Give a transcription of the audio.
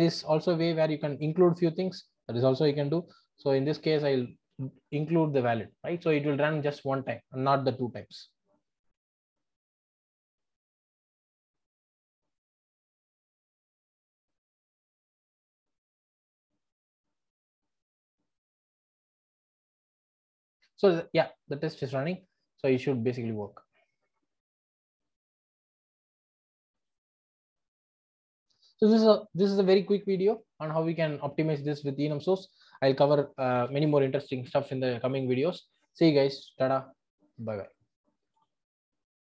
is also a way where you can include few things. That is also you can do. So in this case, I'll include the valid, right? So it will run just one time and not the 2 times. So yeah, the test is running. So it should basically work. So this is a very quick video on how we can optimize this with enum source. I'll cover many more interesting stuff in the coming videos. See you guys. Tada. Bye bye.